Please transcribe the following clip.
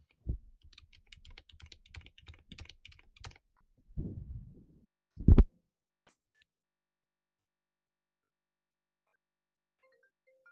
(no speech)